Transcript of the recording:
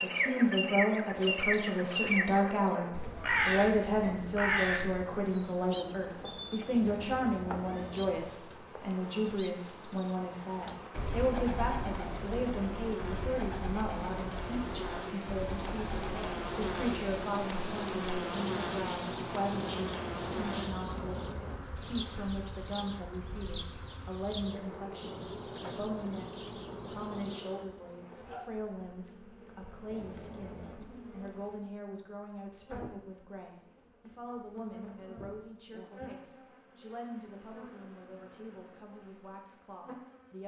It seems as though, at the approach of a certain dark hour, the light of heaven fills those who are quitting the light of earth. These things are charming when one is joyous, and lugubrious when one is sad. They will give back present, for they have been paid. The authorities will not allow them to keep the child, since they have received it. This creature of 5 and 20 had a wrinkled brow, flabby cheeks, pinched nostrils, teeth from which the gums had receded, a leaden complexion, a bony neck, prominent shoulder blades, frail limbs, a clayey skin, and her golden hair was growing out sprinkled with gray. He followed the woman, who had a rosy, cheerful face. She led him to the public room where there were tables covered with waxed cloth. The